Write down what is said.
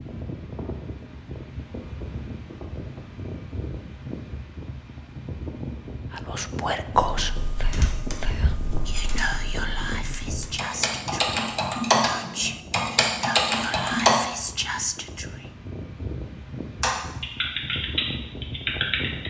A los puercos. You know your life is just a dream, don't you? You know your life is just a dream.